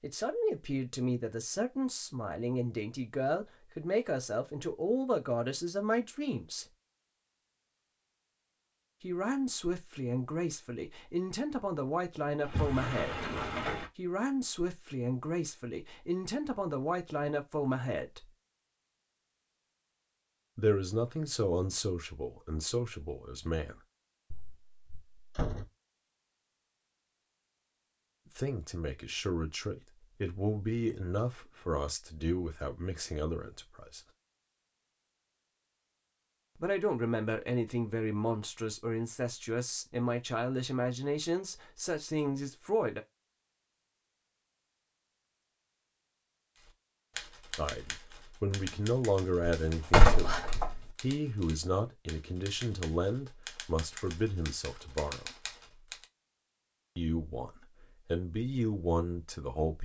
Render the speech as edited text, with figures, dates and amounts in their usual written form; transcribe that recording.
It suddenly appeared to me that a certain smiling and dainty girl could make herself into all the goddesses of my dreams. He ran swiftly and gracefully, intent upon the white line of foam ahead. There is nothing so unsociable and sociable as man. Thing to make a sure retreat. It will be enough for us to do without mixing other enterprises. But I don't remember anything very monstrous or incestuous in my childish imaginations. Such things as Freud. When we can no longer add anything to it, he who is not in a condition to lend must forbid himself to borrow. You one, and be you one to the whole